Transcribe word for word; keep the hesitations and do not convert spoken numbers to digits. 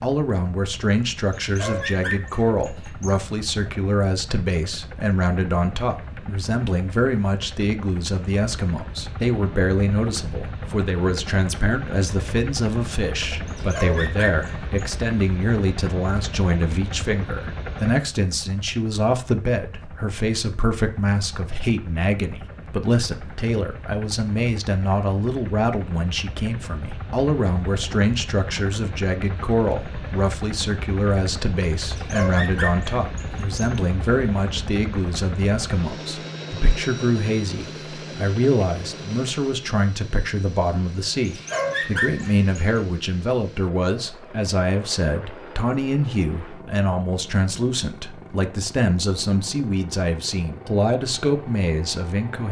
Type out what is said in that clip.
All around were strange structures of jagged coral, roughly circular as to base and rounded on top, resembling very much the igloos of the Eskimos. They were barely noticeable, for they were as transparent as the fins of a fish, but they were there, extending nearly to the last joint of each finger. The next instant she was off the bed, her face a perfect mask of hate and agony. But listen, Taylor, I was amazed and not a little rattled when she came for me. All around were strange structures of jagged coral, roughly circular as to base and rounded on top, resembling very much the igloos of the Eskimos. The picture grew hazy. I realized Mercer was trying to picture the bottom of the sea. The great mane of hair which enveloped her was, as I have said, tawny in hue and almost translucent, like the stems of some seaweeds I have seen. Kaleidoscope maze of incoherent